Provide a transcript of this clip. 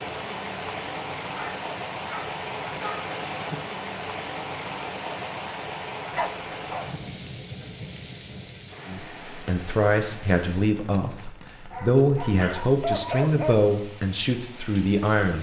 And thrice he had to leave off, though he had hoped to string the bow and shoot through the iron.